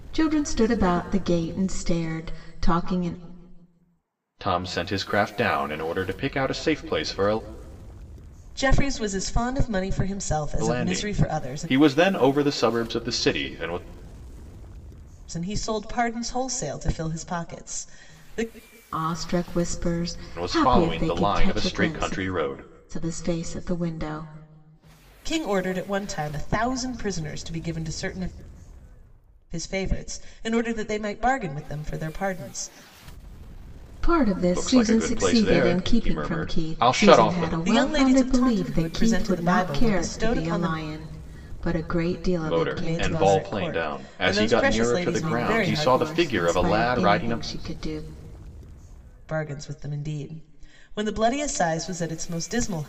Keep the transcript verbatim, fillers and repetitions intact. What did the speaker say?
Children stood about the gate and stared, talking and... Tom sent his craft down in order to pick out a safe place for a... Jeffries was as fond of money for himself as of misery for others. He was then over the suburbs of the city and was... and he sold pardons wholesale to fill his pockets. The awestruck whispers was following the line of a straight country road. Of his face at the window. King ordered at one time a thousand prisoners to be given to certain of his favorites, in order that they might bargain with them for their pardons. Part of this Looks Susan like succeeded in keeping from Keith. I'll Susan shut off had a well-founded belief that Keith would not care to be a lion, but a great deal of Motor it came and ball playing down. As he got nearer to the ground, he saw the figure of a lad riding up. She could do bargains with them indeed. When the bloody assize was at its most dismal